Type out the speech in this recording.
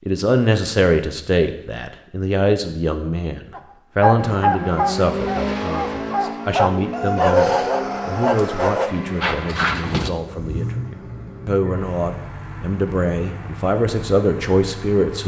It is unnecessary to state that, in the eyes of the young man, Valentine did not suffer from confidence. I shall meet them there, and who knows what future advantages may result from the interview. Renaud, M. Debray, and 5 or 6 other choice spirits